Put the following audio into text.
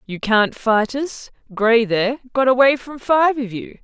You can't fight us? Grey there got away from 5 of you.